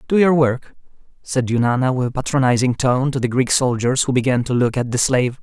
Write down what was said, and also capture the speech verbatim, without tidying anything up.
"Do your work," said Eunana with a patronizing tone to the Greek soldiers who began to look at the slave.